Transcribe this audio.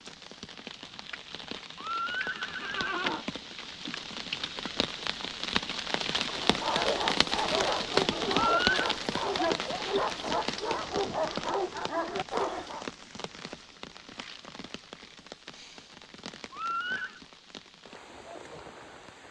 (no speech)